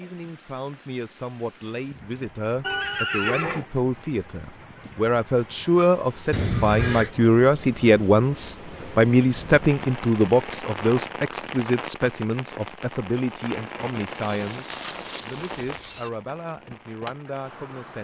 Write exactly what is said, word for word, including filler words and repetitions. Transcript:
Evening found me a somewhat late visitor at the Rantipole Theatre, where I felt sure of satisfying my curiosity at once by merely stepping into the box of those exquisite specimens of affability and omniscience, the Misses Arabella and Miranda Cognoscenti.